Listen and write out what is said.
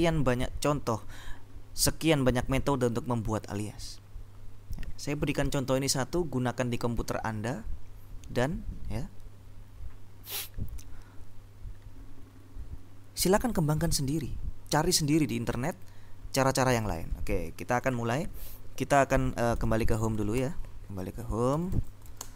sekian banyak contoh, sekian banyak metode untuk membuat alias. Saya berikan contoh ini satu, gunakan di komputer Anda, dan silakan kembangkan sendiri, cari sendiri di internet cara-cara yang lain. Oke, kita akan mulai. Kita akan kembali ke home dulu ya. Kembali ke home.